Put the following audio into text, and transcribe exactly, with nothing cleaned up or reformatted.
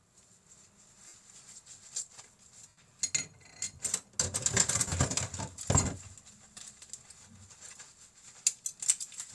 (no speech)